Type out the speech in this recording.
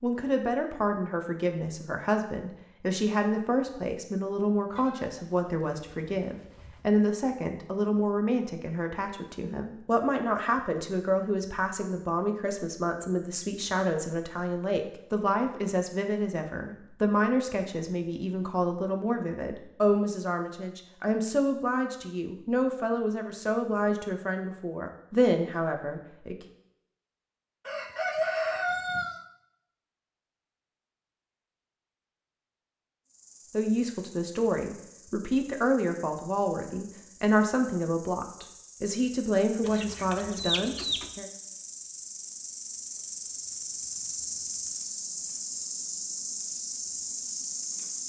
One could have better pardoned her forgiveness of her husband if she had in the first place been a little more conscious of what there was to forgive, and in the second, a little more romantic in her attachment to him. What might not happen to a girl who is passing the balmy Christmas months amid the sweet shadows of an Italian lake? The life is as vivid as ever. The minor sketches may be even called a little more vivid. Oh, Mrs. Armitage, I am so obliged to you. No fellow was ever so obliged to a friend before. Then, however, though useful to the story, repeat the earlier fault of Allworthy, and are something of a blot. Is he to blame for what his father has done?